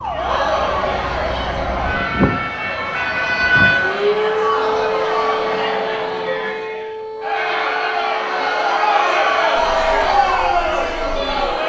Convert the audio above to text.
(no speech)